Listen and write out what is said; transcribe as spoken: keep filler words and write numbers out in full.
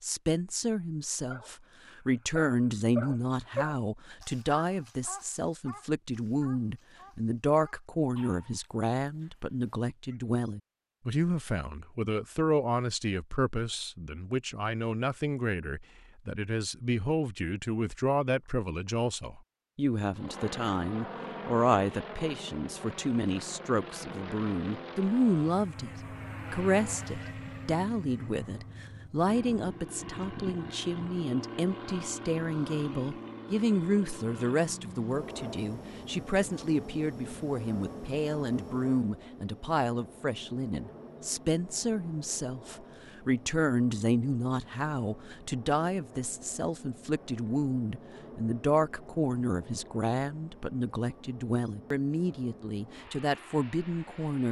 Spencer himself returned, they knew not how, to die of this self-inflicted wound in the dark corner of his grand but neglected dwelling. What you have found, with a thorough honesty of purpose, than which I know nothing greater, that it has behoved you to withdraw that privilege also. You haven't the time, or I the patience for too many strokes of a broom. The moon loved it, caressed it, dallied with it, lighting up its toppling chimney and empty staring gable. Giving Reuther the rest of the work to do, she presently appeared before him with pail and broom and a pile of fresh linen. Spencer himself returned, they knew not how, to die of this self-inflicted wound in the dark corner of his grand but neglected dwelling. Immediately to that forbidden corner